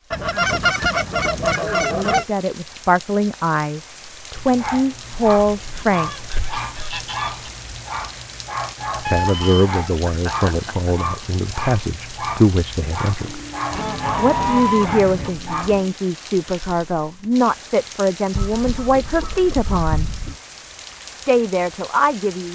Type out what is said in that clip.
looked at it with sparkling eyes. 20 whole francs. Pat observed that the wire from it followed out into the passage through which they had entered. What do you do here with this Yankee supercargo, not fit for a gentlewoman to wipe her feet upon? Stay there till I give you